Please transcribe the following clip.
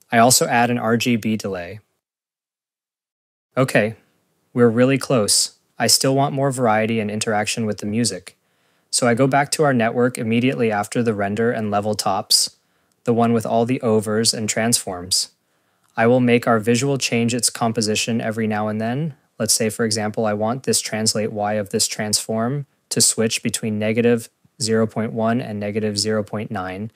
I also add an RGB delay. Okay, we're really close. I still want more variety and interaction with the music. So I go back to our network immediately after the render and level tops, the one with all the overs and transforms. I will make our visual change its composition every now and then. Let's say, for example, I want this translate Y of this transform to switch between -0.1 and -0.9